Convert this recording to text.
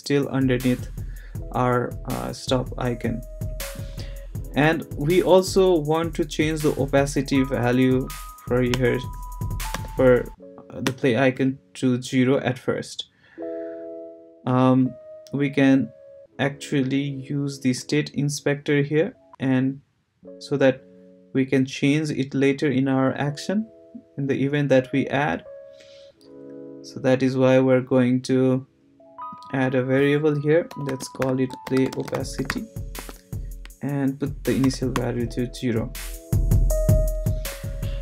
still underneath our stop icon. And we also want to change the opacity value for here for the play icon to 0 at first. We can actually use the state inspector here, and so that we can change it later in our action in the event that we add. So that is why we're going to add a variable here. Let's call it play opacity and put the initial value to 0.